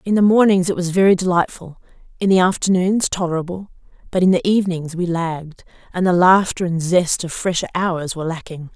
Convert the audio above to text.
In the mornings it was very delightful, in the afternoons tolerable, but in the evenings we lagged, and the laughter and zest of fresher hours were lacking.